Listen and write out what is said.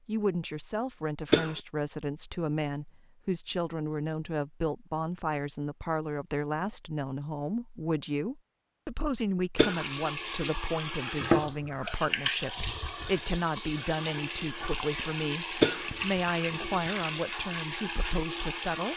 You wouldn't yourself rent a furnished residence to a man whose children were known to have built bonfires in the parlor of their last known home, would you? Supposing we come at once to the point of dissolving our partnership. It cannot be done any too quickly for me. May I inquire on what terms you propose to settle?